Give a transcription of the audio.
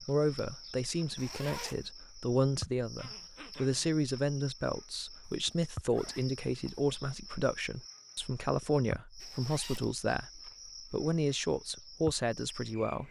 Moreover, they seem to be connected, the one to the other, with a series of endless belts, which Smith thought indicated automatic production from California, from hospitals there. But when he is shot, Horsehead does pretty well.